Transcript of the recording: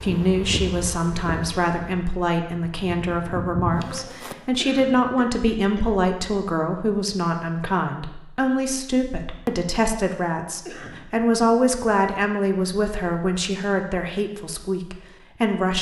He knew she was sometimes rather impolite in the candor of her remarks, and she did not want to be impolite to a girl who was not unkind, only stupid. She detested rats, and was always glad Emily was with her when she heard their hateful squeak, and rushed